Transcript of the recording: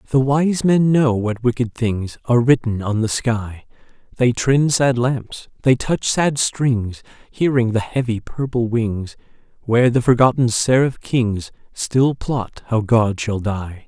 The wise men know what wicked things are written on the sky. They trim sad lamps, they touch sad strings, hearing the heavy purple wings, where the forgotten seraph kings still plot how God shall die.